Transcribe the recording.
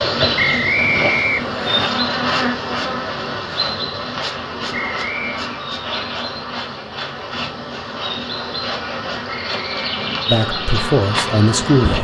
Back to 4th on the school road.